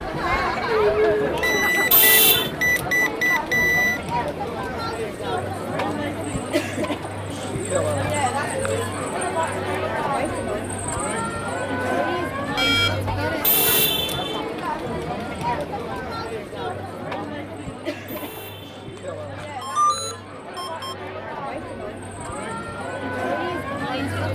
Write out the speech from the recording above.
(no speech)